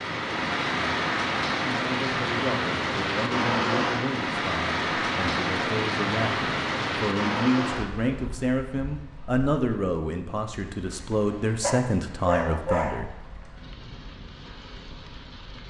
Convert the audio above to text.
For in each the rank of seraphim, another row in posture to explode their second tire of thunder.